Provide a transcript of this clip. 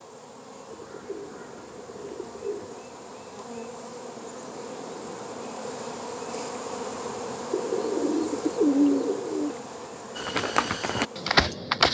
(no speech)